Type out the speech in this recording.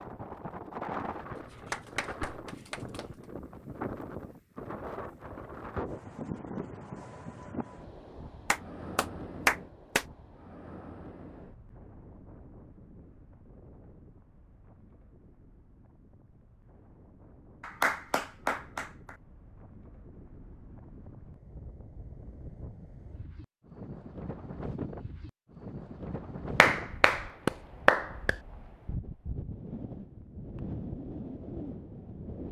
(no speech)